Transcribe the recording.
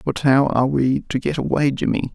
But how are we to get away, Jimmy?